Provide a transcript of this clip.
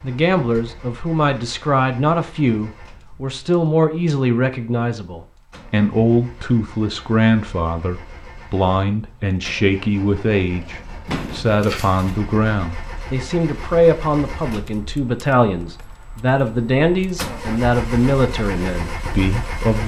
The gamblers, of whom I descried not a few, were still more easily recognizable. An old toothless grandfather, blind and shaky with age, sat upon the ground. They seemed to prey upon the public in 2 battalions, that of the dandies and that of the military men. Be of